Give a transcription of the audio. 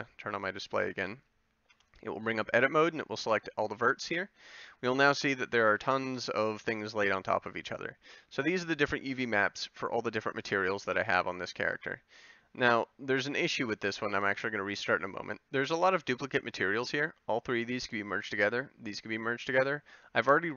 turn on my display again. It will bring up edit mode and it will select all the verts here. We'll now see that there are tons of things laid on top of each other. So these are the different UV maps for all the different materials that I have on this character. Now, there's an issue with this one I'm actually going to restart in a moment. There's a lot of duplicate materials here. All three of these can be merged together. These can be merged together. I've already